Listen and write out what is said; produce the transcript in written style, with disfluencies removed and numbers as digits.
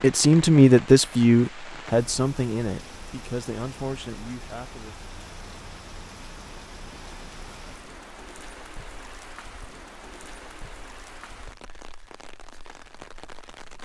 It seemed to me that this view had something in it, because the unfortunate youth afterwards...